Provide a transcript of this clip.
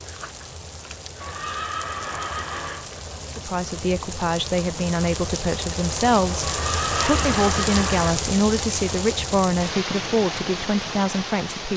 The price of the equipage they had been unable to purchase themselves, put their horses in a gallop in order to see the rich foreigner who could afford to give 20,000 francs apiece.